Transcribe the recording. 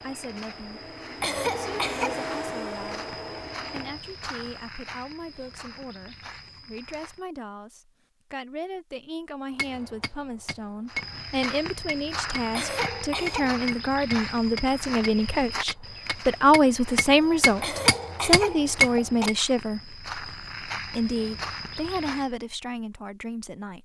I said nothing. Seriously, was an asshole lad. And after tea, I put all my books in order, redressed my dolls, got rid of the ink on my hands with pumice stone, and in between each task, took a turn in the garden on the passing of any coach, but always with the same result. Some of these stories made us shiver. Indeed, they had a habit of straying into our dreams at night.